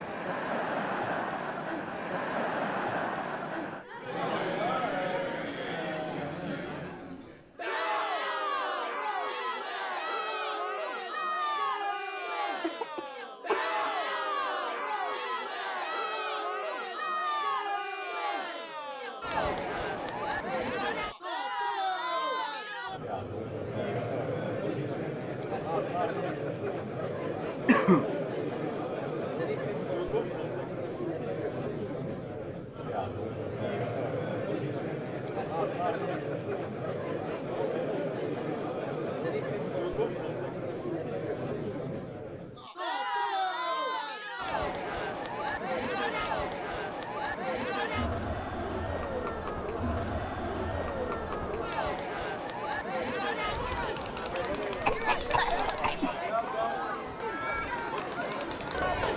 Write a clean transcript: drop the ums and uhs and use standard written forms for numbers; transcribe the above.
(no speech)